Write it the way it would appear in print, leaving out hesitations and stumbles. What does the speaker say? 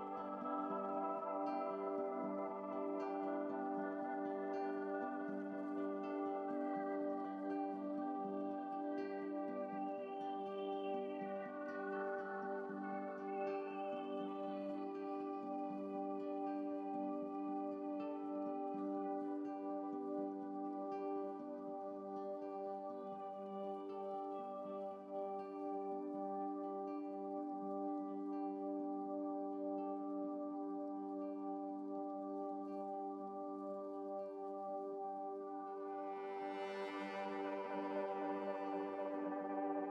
(no speech)